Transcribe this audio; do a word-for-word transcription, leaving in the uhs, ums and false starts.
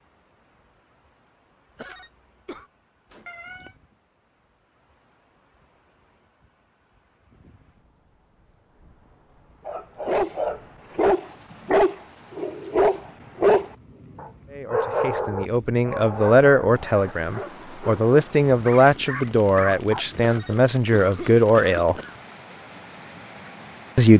Or to hasten the opening of the letter or telegram, or the lifting of the latch of the door at which stands the messenger of good or ill. As you